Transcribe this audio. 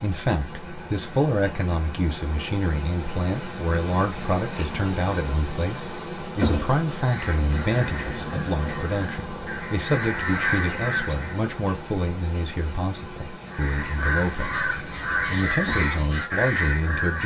In fact, this fuller economic use of machinery in plant where a large product is turned out at one place is a prime factor in the advantages of large production, a subject to be treated elsewhere much more fully than is here possible, in below phase. In the temperate zone, largely into